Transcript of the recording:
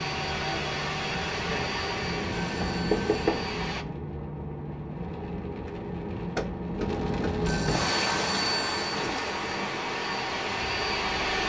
(no speech)